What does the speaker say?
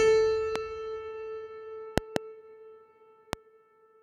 (no speech)